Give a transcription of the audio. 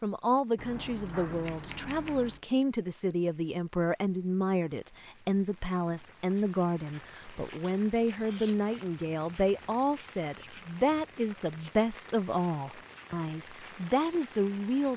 From all the countries of the world, travelers came to the city of the emperor and admired it, and the palace, and the garden. But when they heard the nightingale, they all said, "That is the best of all." That is the real